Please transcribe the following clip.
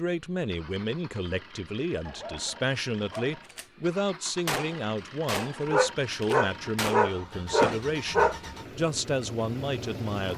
great many women collectively and dispassionately, without singling out one for a special matrimonial consideration, just as one might admire